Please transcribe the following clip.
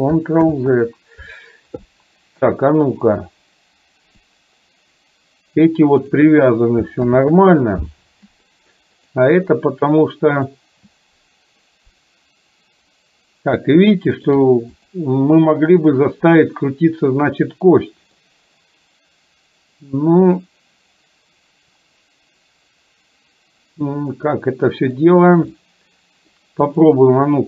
Ctrl-Z. Так, а ну-ка. Эти вот привязаны, все нормально. А это потому что... Так, и видите, что мы могли бы заставить крутиться, значит, кость. Ну, как это все делаем? Попробуем, а ну